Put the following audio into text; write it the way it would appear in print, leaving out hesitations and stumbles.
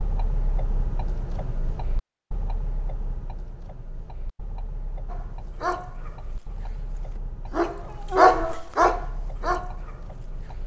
(no speech)